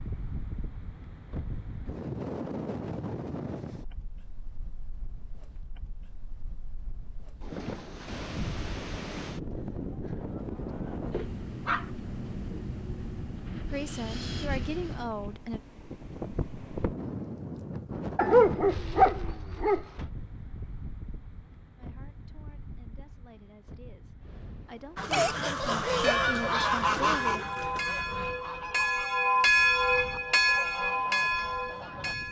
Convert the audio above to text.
Grayson, you are getting old and my heart torn and desolated as it is. I don't think Addison should take any responsibility.